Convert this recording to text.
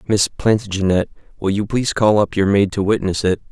Miss Plantagenet, will you please call up your maid to witness it?